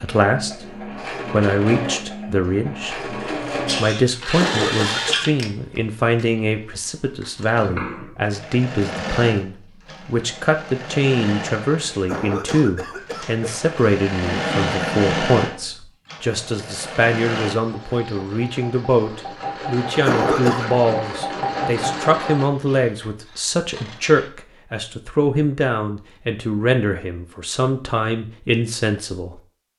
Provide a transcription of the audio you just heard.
At last, when I reached the ridge, my disappointment was extreme in finding a precipitous valley as deep as the plain, which cut the chain transversely in two and separated me from the 4 points. Just as the Spaniard was on the point of reaching the boat, Luciano threw the balls. They struck him on the legs with such a jerk as to throw him down and to render him for some time insensible.